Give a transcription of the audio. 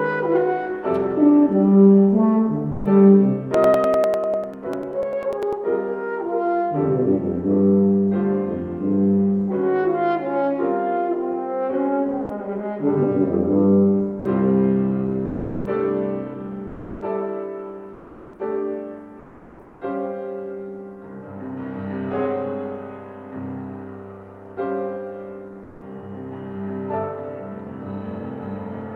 (no speech)